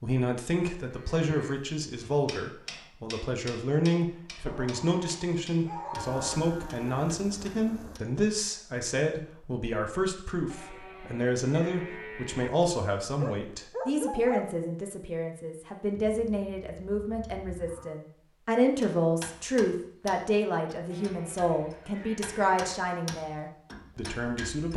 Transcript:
We not think that the pleasure of riches is vulgar, while the pleasure of learning, if it brings no distinction, is all smoke and nonsense to him. Then this, I said, will be our first proof, and there is another which may also have some weight. These appearances and disappearances have been designated as movement and resistance. At intervals, truth, that daylight of the human soul, can be described shining there. The term be suitable.